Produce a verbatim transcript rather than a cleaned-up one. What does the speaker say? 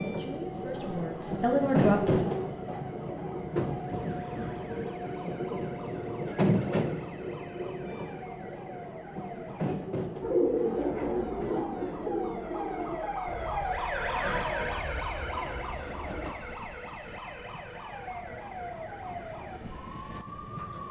In Julia's first words, Eleanor dropped the song.